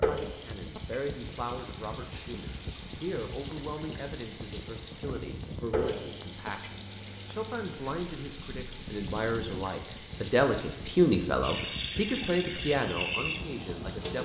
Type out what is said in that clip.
and is buried in flowers of Robert Schumann. Here, overwhelming evidences of versatility, virility, and passion. Chopin blinded his critics and admirers alike. A delicate, puny fellow, he could play the piano on occasion like a devil.